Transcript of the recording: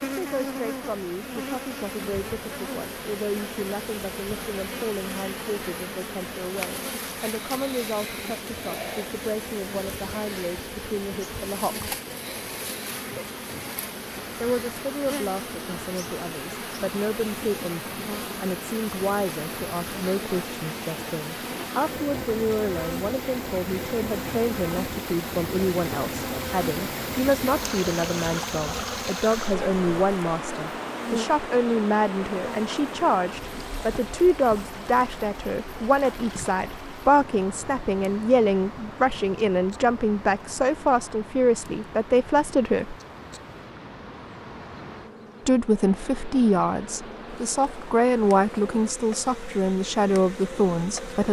They go straight from you. The puppies got a very difficult one, although you see nothing but the missing and falling hind quarters as they canter away, and a common result of such a shot is the breaking of one of the hind legs between the hips and the hocks. There was a spitter of laughter from some of the others, but nobody said anything, and it seemed wiser to ask no questions just then. Afterwards, when we were alone, one of them told me Ted had trained her not to feed from anyone else, adding, "You must not feed another man's dog. A dog has only one master." The shock only maddened her, and she charged, but the two dogs dashed at her, one at each side, barking, snapping and yelling, rushing in and jumping back so fast and furiously that they flustered her. Stood within 50 yards, the soft grey and white looking still softer in the shadow of the thorns, but